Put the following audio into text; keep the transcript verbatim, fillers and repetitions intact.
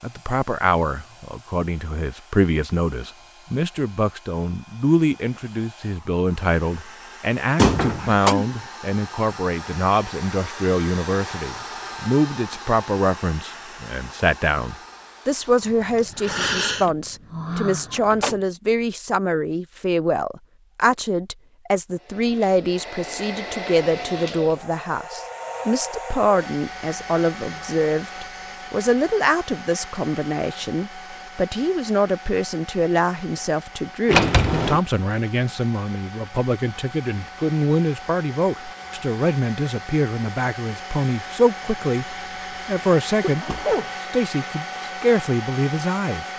At the proper hour, according to his previous notice, Mister Buckstone duly introduced his bill entitled An Act to Found and Incorporate the Knobs Industrial University, moved its proper reference, and sat down. This was her hostess's response to Miss Chancellor's very summary farewell, uttered as the three ladies proceeded together to the door of the house. Mister Pardon, as Olive observed, was a little out of this combination, but he was not a person to allow himself to droop. Thompson ran against him on the Republican ticket and couldn't win his party vote. Mister Redmond disappeared from the back of his pony so quickly that for a second Stacy could scarcely believe his eyes.